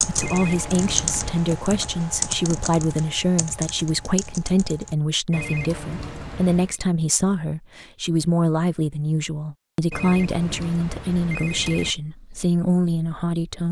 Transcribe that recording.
To all his anxious, tender questions, she replied with an assurance that she was quite contented and wished nothing different. And the next time he saw her, she was more lively than usual. He declined entering into any negotiation, saying only in a haughty tone,